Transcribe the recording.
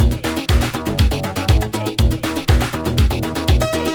(no speech)